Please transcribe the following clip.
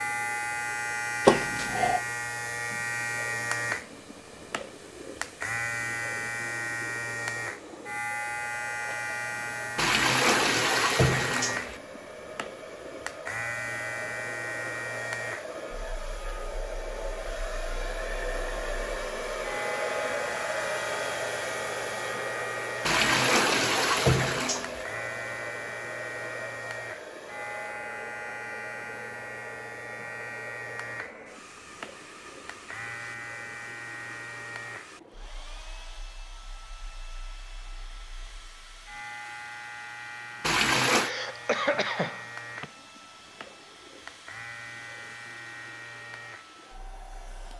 (no speech)